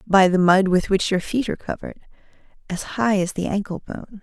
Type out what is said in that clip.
by the mud with which your feet are covered, as high as the ankle bone.